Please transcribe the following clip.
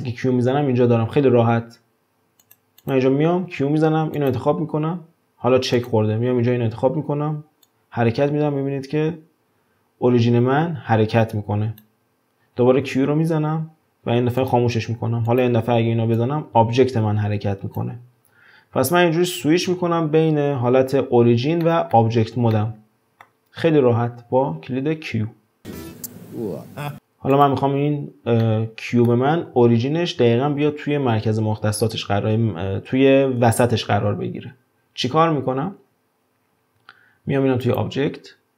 کیو میزنم اینجا دارم خیلی راحت. من اینجا میام کیو میزنم، اینو انتخاب میکنم، حالا چک خورده، میام اینجا اینو انتخاب میکنم، حرکت میدم، میبینید که اوریجین من حرکت میکنه. دوباره کیو رو میزنم و این دفعه خاموشش میکنم. حالا این دفعه اگه اینو بزنم آبجکت من حرکت میکنه. پس من اینجوری سویچ میکنم بین حالت اوریجین و آبجکت مودم خیلی راحت با کلید کیو. حالا من میخوام این کیوب من اوریجینش دقیقاً بیاد توی مرکز مختصاتش توی وسطش قرار بگیره. چیکار میکنم؟ میام اینم توی آبجکت،